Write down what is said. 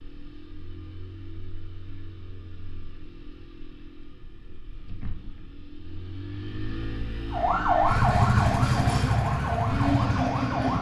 (no speech)